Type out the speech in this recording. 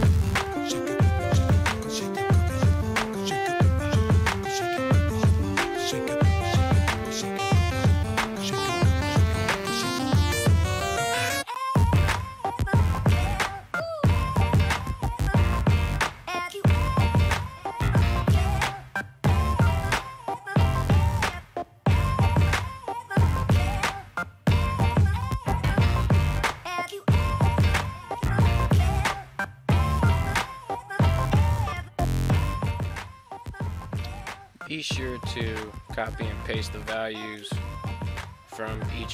Be sure to copy and paste the values from each